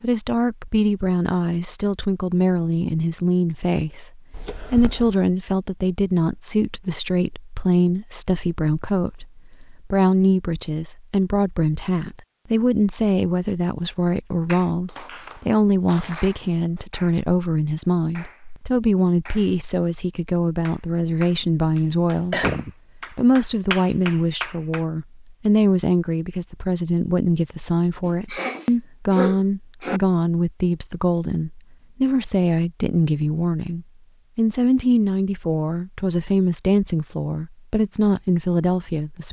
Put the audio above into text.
but his dark, beady brown eyes still twinkled merrily in his lean face, and the children felt that they did not suit the straight, plain, stuffy brown coat, brown knee breeches, and broad-brimmed hat. They wouldn't say whether that was right or wrong. They only wanted Big Hand to turn it over in his mind. Toby wanted peace so as he could go about the reservation buying his oil. But most of the white men wished for war, and they was angry because the president wouldn't give the sign for it. Gone with Thebes the Golden. Never say I didn't give you warning. In 1794, 'twas a famous dancing floor, but it's not in Philadelphia this